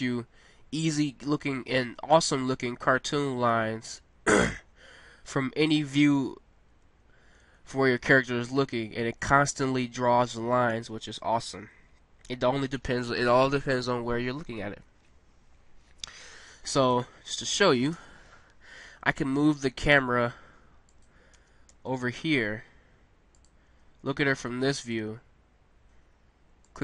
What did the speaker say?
you easy looking and awesome looking cartoon lines from any view for where your character is looking, and it constantly draws the lines, which is awesome. It all depends on where you're looking at it. So just to show you, I can move the camera over here, look at her from this view,